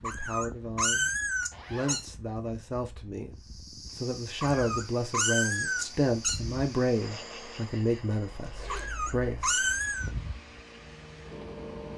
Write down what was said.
O power divine, lent thou thyself to me, so that the shadow of the blessed realm stamped in my brain I can make manifest grace.